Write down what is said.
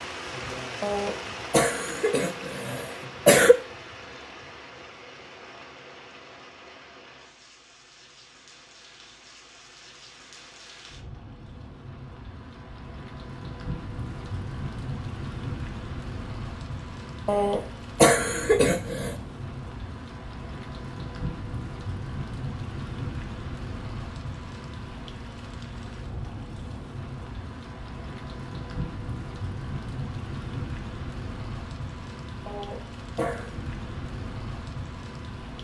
(no speech)